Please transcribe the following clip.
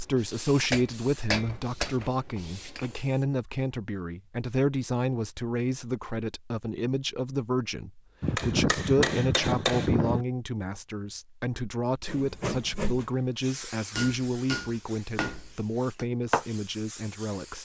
masters associated with him, Dr. Bocking, a canon of Canterbury, and their design was to raise the credit of an image of the Virgin, which stood in a chapel belonging to masters, and to draw to it such pilgrimages as usually frequented the more famous images and relics.